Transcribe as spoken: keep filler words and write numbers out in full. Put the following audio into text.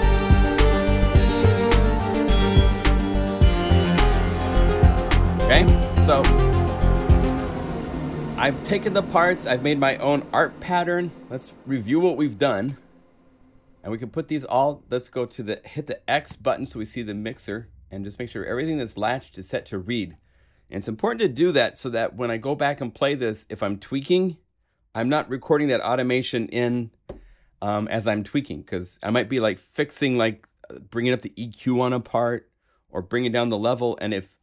Okay, so I've taken the parts, I've made my own art pattern. Let's review what we've done. And we can put these all, let's go to the, hit the X button so we see the mixer and just make sure everything that's latched is set to read. And it's important to do that so that when I go back and play this, if I'm tweaking, I'm not recording that automation in um, as I'm tweaking, because I might be like fixing, like bringing up the E Q on a part or bringing down the level. And if